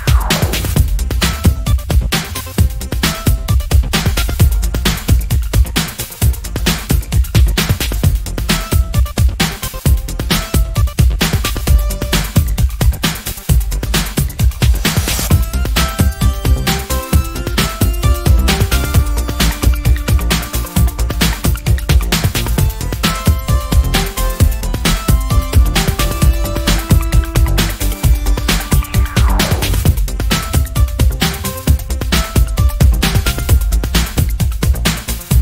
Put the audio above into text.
(no speech)